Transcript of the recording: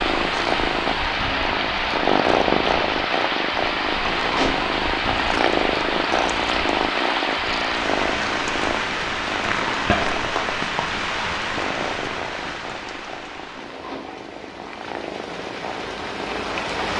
(no speech)